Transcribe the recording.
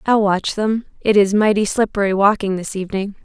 I'll watch them. It is mighty slippery walking this evening.